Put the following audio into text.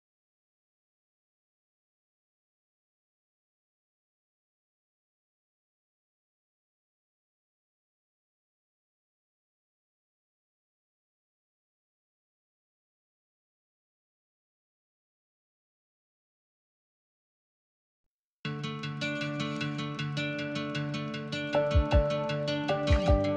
(no speech)